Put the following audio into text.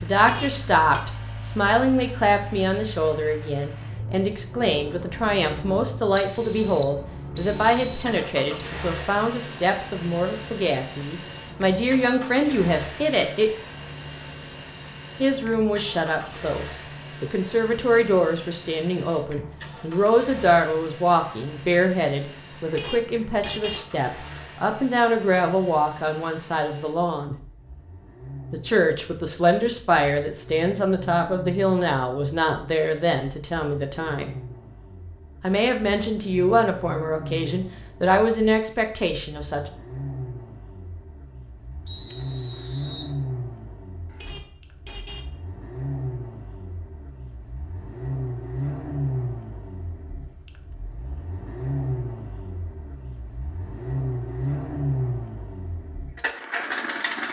The doctor stopped, smilingly clapped me on the shoulder again, and exclaimed with a triumph most delightful to behold, as if I had penetrated to the profoundest depths of mortal sagacity, "My dear young friend, you have hit it." His room was shut up close. The conservatory doors were standing open, and Rosa Dartle was walking, bareheaded, with a quick impetuous step, up and down a gravel walk on one side of the lawn. The church, with the slender spire that stands on the top of the hill now, was not there then to tell me the time. I may have mentioned to you on a former occasion that I was in expectation of such